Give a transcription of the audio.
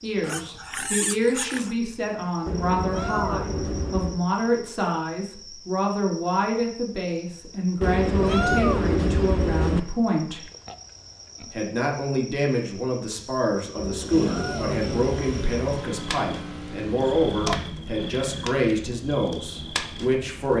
Ears. The ears should be set on rather high, of moderate size, rather wide at the base, and gradually tapering to a round point. Had not only damaged one of the spars of the schooner, but had broken Panofka's pipe, and moreover, had just grazed his nose, which, for